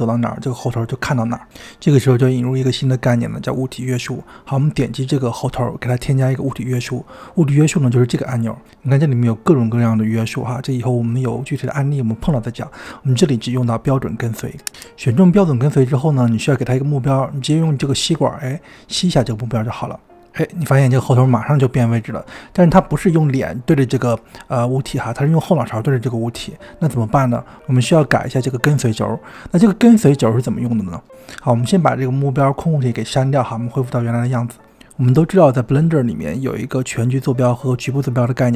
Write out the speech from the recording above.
走到哪儿，这个后头就看到哪儿。这个时候就引入一个新的概念呢，叫物体约束。好，我们点击这个后头，给它添加一个物体约束。物体约束呢，就是这个按钮。你看这里面有各种各样的约束哈，这以后我们有具体的案例，我们碰到再讲。我们这里只用到标准跟随。选中标准跟随之后呢，你需要给它一个目标，你直接用这个吸管，吸一下这个目标就好了。你发现这个后头马上就变位置了，但是它不是用脸对着这个物体哈，它是用后脑勺对着这个物体。那怎么办呢？我们需要改一下这个跟随轴。那这个跟随轴是怎么用的呢？好，我们先把这个目标空物体给删掉哈，我们恢复到原来的样子。我们都知道在 Blender 里面有一个全局坐标和局部坐标的概念。